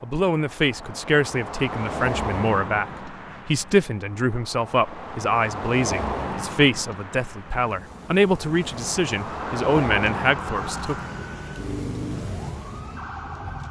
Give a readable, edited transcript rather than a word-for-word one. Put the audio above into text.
A blow in the face could scarcely have taken the Frenchman more aback. He stiffened and drew himself up, his eyes blazing, his face of a deathly pallor. Unable to reach a decision, his own men and Hagthorpe's took